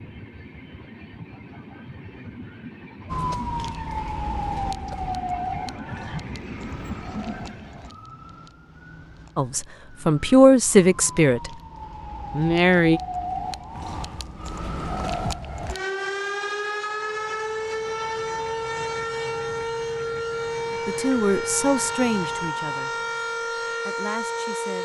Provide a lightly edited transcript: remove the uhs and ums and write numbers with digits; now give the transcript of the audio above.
From pure civic spirit. Mary. The two were so strange to each other. At last she said,